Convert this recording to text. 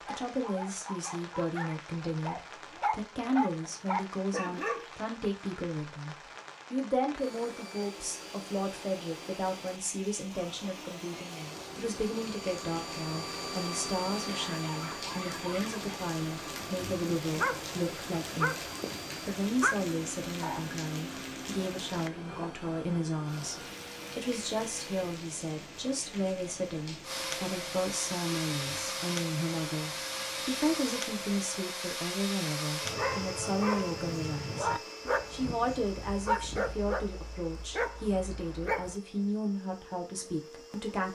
The trouble is, you see, Birdie Ned continued, that candles, when they goes out, can't take people with them. You then promote the hopes of Lord Frederick without one serious intention of completing them. It was beginning to get dark now, and the stars were shining, and the flames of the fire made the river look like ink. But when he saw Liz sitting up and crying, he gave a shout and caught her in his arms. It was just here, he said, just where we're sitting, that I first saw my Liz, her mother. He felt as if he'd been asleep forever and ever, and had suddenly opened his eyes. She halted as if she feared to approach. He hesitated as if he knew not how to speak, and to catch